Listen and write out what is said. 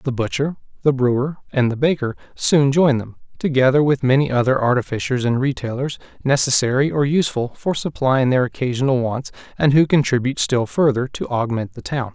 The butcher, the brewer, and the baker soon join them, together with many other artificers and retailers necessary or useful for supplying their occasional wants and who contribute still further to augment the town.